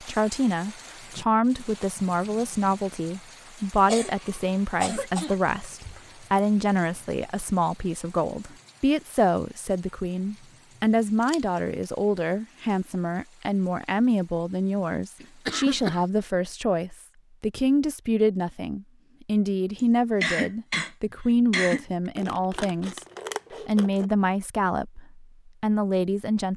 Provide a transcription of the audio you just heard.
Troutina, charmed with this marvelous novelty, bought it at the same price as the rest, adding generously a small piece of gold. "Be it so," said the queen, "and as my daughter is older, handsomer, and more amiable than yours, she shall have the first choice." The king disputed nothing. Indeed, he never did. The queen ruled him in all things, and made the mice gallop, and the ladies and gentlemen